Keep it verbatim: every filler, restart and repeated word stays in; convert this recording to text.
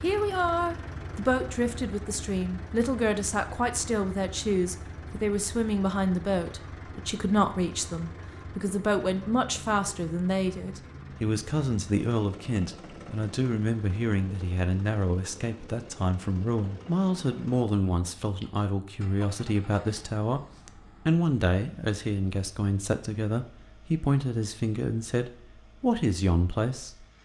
Here we are! The boat drifted with the stream. Little Gerda sat quite still without shoes, for they were swimming behind the boat, but she could not reach them, because the boat went much faster than they did. He was cousin to the Earl of Kent, and I do remember hearing that he had a narrow escape at that time from ruin. Miles had more than once felt an idle curiosity about this tower, and one day, as he and Gascoigne sat together, he pointed his finger and said, "What is yon place?"